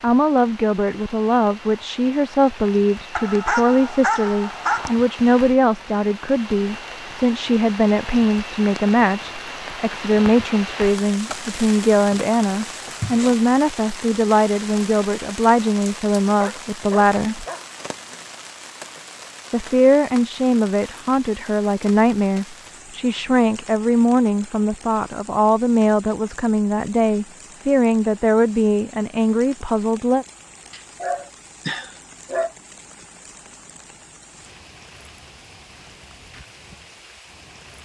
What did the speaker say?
Alma loved Gilbert with a love which she herself believed to be purely sisterly, and which nobody else doubted could be, since she had been at pains to make a match, Exeter matron's phrasing, between Gil and Anna, and was manifestly delighted when Gilbert obligingly fell in love with the latter. The fear and shame of it haunted her like a nightmare. She shrank every morning from the thought of all the mail that was coming that day, fearing that there would be an angry, puzzled look.